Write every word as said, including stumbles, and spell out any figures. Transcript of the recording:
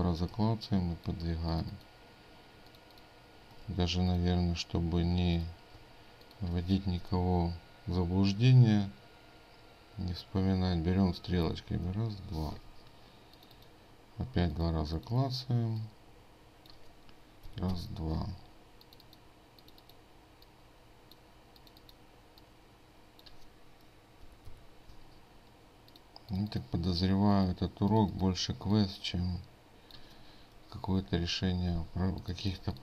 разоклацаем и подвигаем. Даже, наверное, чтобы не вводить никого в заблуждение, не вспоминать, берем стрелочками раз, два. Опять два раза клацаем. Раз, два. Я так подозреваю, этот урок больше квест, чем какое-то решение каких-то